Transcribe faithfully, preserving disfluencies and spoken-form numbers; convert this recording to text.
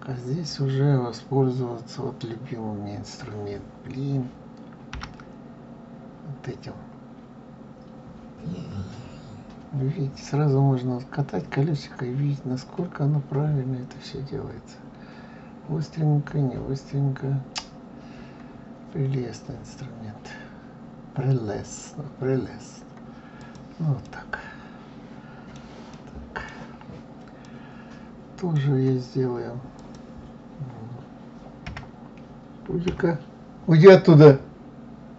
А здесь уже воспользоваться вот любимыми инструментами. Блин. Вот этим. Видите, сразу можно катать колесико и видеть, насколько оно правильно это все делается. Остренько, не остренько. Прелестный инструмент. Прелестно, прелестно. Ну, вот так. Так. Тоже я сделаю. Пузика. Уйди оттуда.